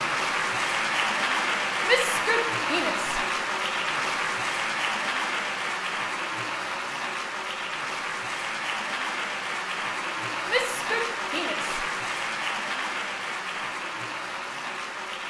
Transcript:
Mr. Penis. Mr. Penis.